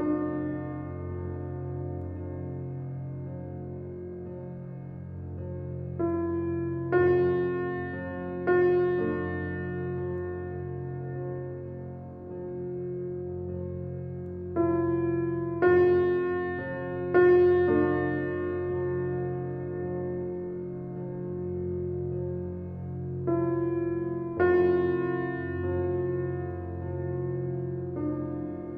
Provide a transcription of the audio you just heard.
(no speech)